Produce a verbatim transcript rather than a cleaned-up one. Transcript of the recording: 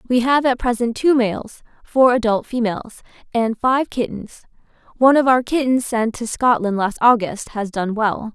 We have at present two males, four adult females, and five kittens. One of our kittens sent to Scotland last August has done well.